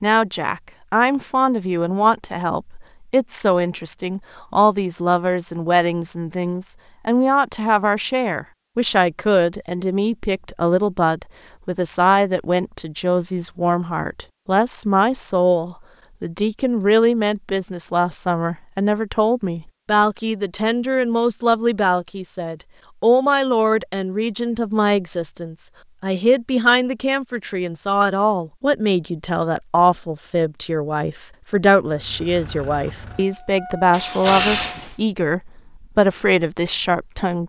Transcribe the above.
Now, Jack, I'm fond of you and want to help. It's so interesting, all these lovers and weddings and things, and we ought to have our share. Wish I could." And Demi picked a little bud with a sigh that went to Josie's warm heart. "Bless my soul, the deacon really meant business last summer and never told me." "Balky, the tender and most lovely Balky, said, 'O my lord and regent of my existence, I hid behind the camphor tree and saw it all.'" "What made you tell that awful fib to your wife? For doubtless she is your wife." "Please," begged the bashful lover, eager but afraid of this sharp-tongued